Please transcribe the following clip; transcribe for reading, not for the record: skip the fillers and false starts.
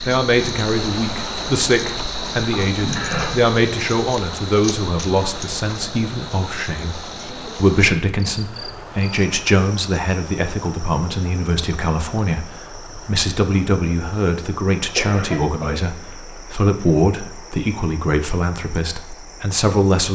They are made to carry the weak, the sick, and the aged. They are made to show honour to those who have lost the sense even of shame. With Bishop Dickinson, H.H. Jones, the head of the ethical department in the University of California, Mrs. W.W. Hurd, the great charity organizer, Philip Ward, the equally great philanthropist, and several lesser